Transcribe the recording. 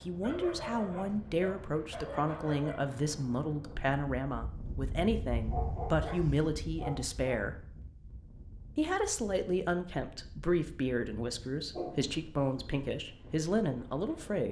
He wonders how one dare approach the chronicling of this muddled panorama with anything but humility and despair. He had a slightly unkempt, brief beard and whiskers, his cheekbones pinkish, his linen a little frayed.